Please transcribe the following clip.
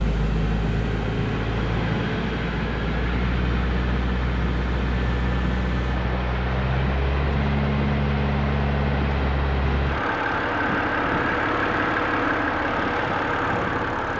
(no speech)